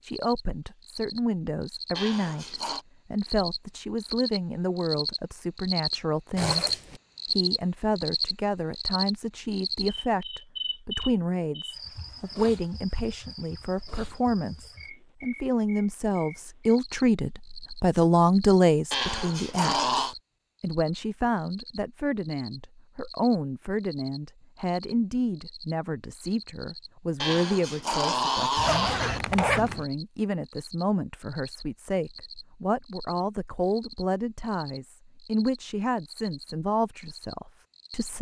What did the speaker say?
She opened certain windows every night and felt that she was living in the world of supernatural things. He and Feather together at times achieved the effect, between raids, of waiting impatiently for a performance and feeling themselves ill-treated by the long delays between the acts. And when she found that Ferdinand, her own Ferdinand, had indeed never deceived her, was worthy of her choice affection, and suffering even at this moment for her sweet sake, what were all the cold-blooded ties in which she had since involved herself? To